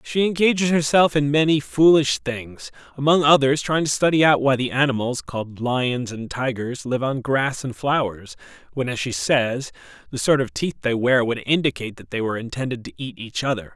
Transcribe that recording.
She engages herself in many foolish things, among others trying to study out why the animals, called lions and tigers, live on grass and flowers, when, as she says, the sort of teeth they wear would indicate that they were intended to eat each other.